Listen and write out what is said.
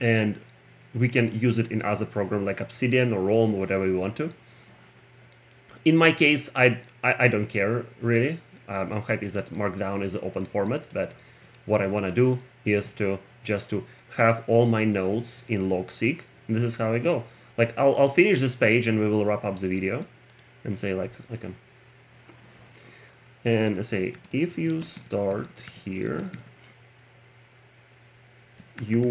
and we can use it in other program like Obsidian or Roam or whatever we want to. In my case, I don't care really. I'm happy that Markdown is an open format, but what I want to do is to have all my nodes in logseq. And this is how I go. Like I'll finish this page and we will wrap up the video and say and I say if you start here, you